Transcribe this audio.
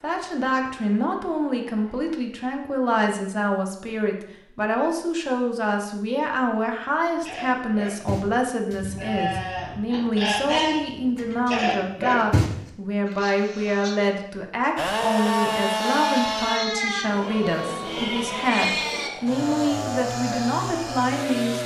Such a doctrine not only completely tranquilizes our spirit, but also shows us where our highest happiness or blessedness is, namely solely in the knowledge of God, whereby we are led to act only as love and piety shall lead us. It is had, namely that we do not apply these